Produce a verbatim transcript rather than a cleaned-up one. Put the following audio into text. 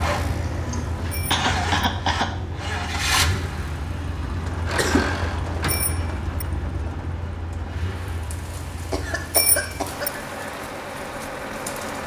(no speech)